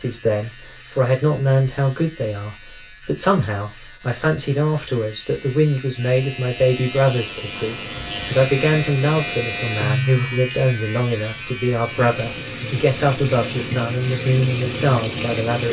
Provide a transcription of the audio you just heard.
then, for I had not learned how good they are, but somehow I fancied afterwards that the wind was made of my baby brother's kisses, and I began to love the little man who had lived only long enough to be our brother and get up above the sun and the moon and the stars by the ladder